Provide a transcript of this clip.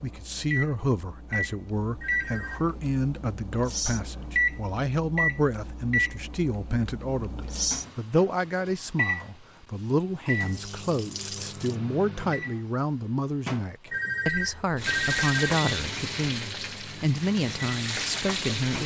We could see her hover, as it were, at her end of the dark passage, while I held my breath and Mr. Steele panted audibly. But though I got a smile, the little hands closed still more tightly round the mother's neck. Set his heart upon the daughter of the Queen, and many a time spoke in her